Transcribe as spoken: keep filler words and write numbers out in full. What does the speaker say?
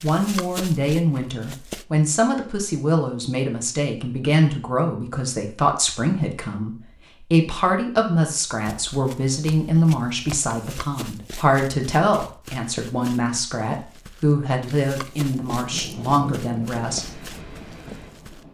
One warm day in winter, when some of the pussy willows made a mistake and began to grow because they thought spring had come, a party of muskrats were visiting in the marsh beside the pond. "Hard to tell," answered one muskrat, who had lived in the marsh longer than the rest.